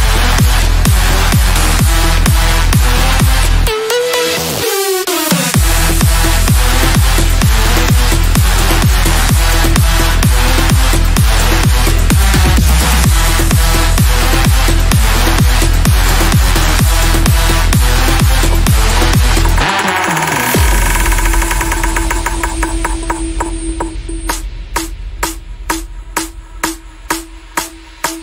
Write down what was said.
(no speech)